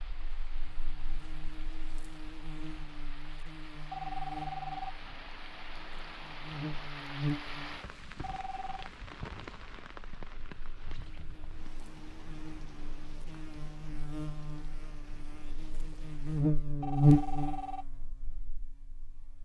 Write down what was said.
(no speech)